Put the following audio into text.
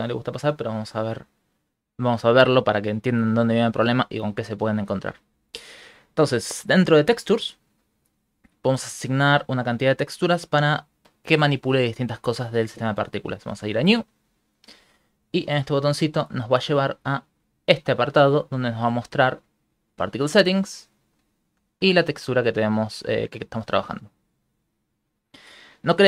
no le gusta pasar, pero vamos a verlo para que entiendan dónde viene el problema y con qué se pueden encontrar. Entonces, dentro de Textures, vamos a asignar una cantidad de texturas para que manipule distintas cosas del sistema de partículas. Vamos a ir a New. Y en este botoncito nos va a llevar a este apartado donde nos va a mostrar Particle Settings y la textura que estamos trabajando. No